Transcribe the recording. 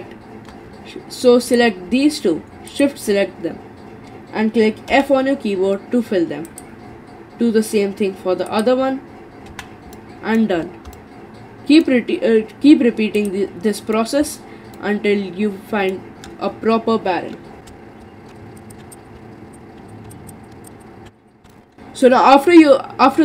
So select these two, shift select them and click F on your keyboard to fill them. Do the same thing for the other one and done. Keep repeating this process until you find a proper barrel. So now after